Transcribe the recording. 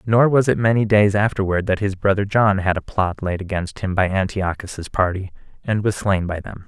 Nor was it many days afterward that his brother John had a plot laid against him by Antiochus's party, and was slain by them.